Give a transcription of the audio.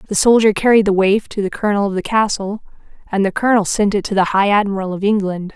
The soldier carried the waif to the colonel of the castle, and the colonel sent it to the High Admiral of England.